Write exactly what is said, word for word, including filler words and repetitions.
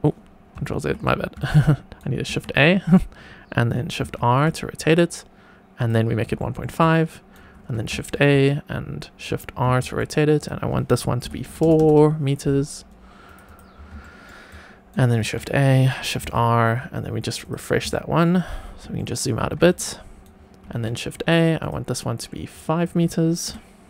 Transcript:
Oh, Control Z, my bad. I need to Shift A and then Shift R to rotate it. And then we make it one point five and then Shift A and Shift R to rotate it. And I want this one to be four meters. And then we Shift A, Shift R, and then we just refresh that one. So we can just zoom out a bit. And then Shift A, I want this one to be five meters.